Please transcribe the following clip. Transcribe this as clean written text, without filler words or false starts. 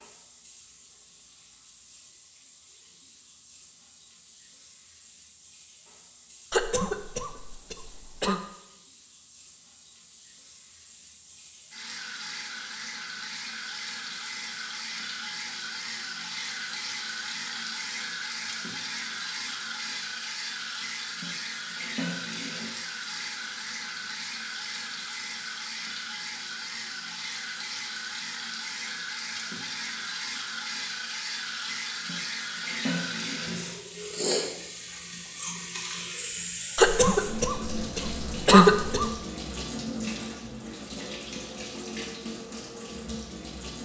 (no speech)